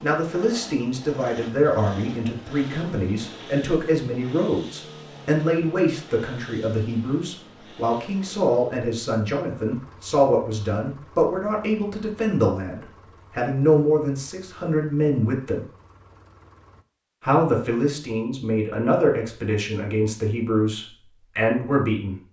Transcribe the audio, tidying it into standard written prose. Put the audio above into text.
Now the Philistines divided their army into 3 companies, and took as many roads, and laid waste the country of the Hebrews, while King Saul and his son Jonathan saw what was done, but were not able to defend the land, having no more than 600 men with them. How the Philistines made another expedition against the Hebrews, and were beaten.